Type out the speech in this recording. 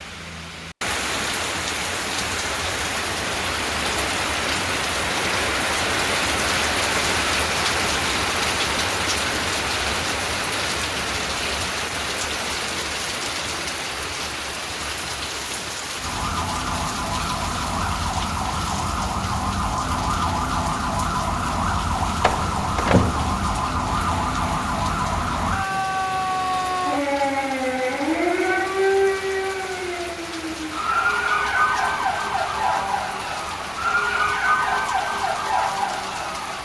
(no speech)